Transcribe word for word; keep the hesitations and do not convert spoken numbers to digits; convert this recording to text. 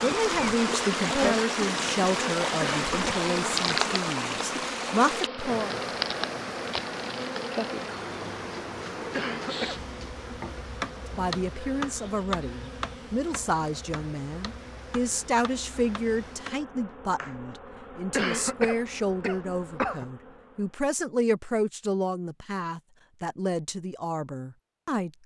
Women have reached the comparative shelter of the interlacing trees. Moffat Paul. By the appearance of a ruddy, middle-sized young man, his stoutish figure tightly buttoned into a square-shouldered overcoat, who presently approached along the path that led to the arbor. I